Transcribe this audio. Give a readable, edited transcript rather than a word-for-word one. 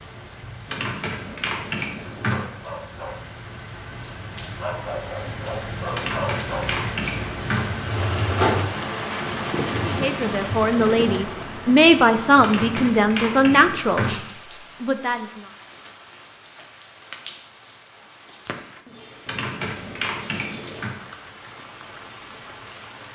Behavior, therefore, in the lady may by some be condemned as unnatural, but that is not.